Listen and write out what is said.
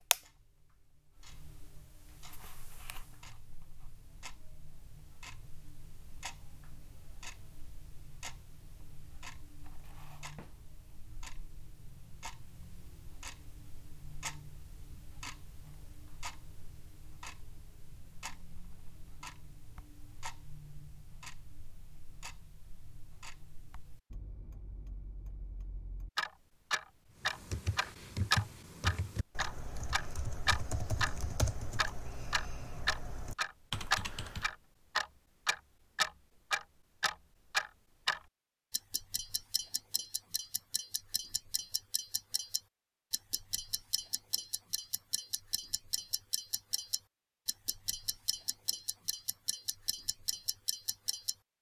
(no speech)